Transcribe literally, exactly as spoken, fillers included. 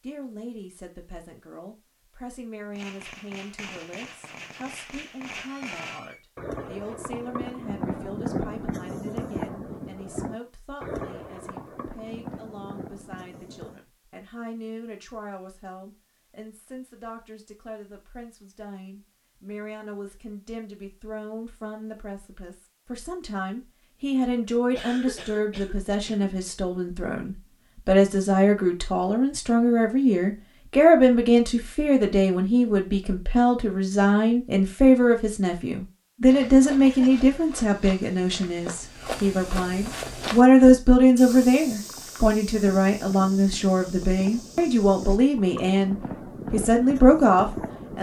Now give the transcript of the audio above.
"Dear lady," said the peasant girl, pressing Mariana's hand to her lips, "how sweet and kind thou art." The old sailorman had refilled his pipe and lighted it again, and he smoked thoughtfully as he pegged along beside the children. At high noon a trial was held, and since the doctors declared that the prince was dying, Mariana was condemned to be thrown from the precipice. For some time he had enjoyed undisturbed the possession of his stolen throne, but as desire grew taller and stronger every year, Garabin began to fear the day when he would be compelled to resign in favor of his nephew. "Then it doesn't make any difference how big an ocean is," he replied. "What are those buildings over there?" pointing to the right along the shore of the bay. "I'm afraid you won't believe me, and..." He suddenly broke off,